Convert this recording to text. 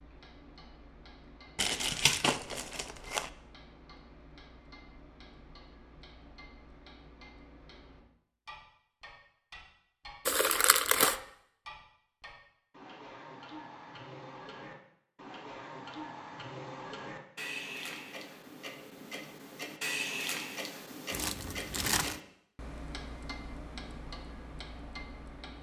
(no speech)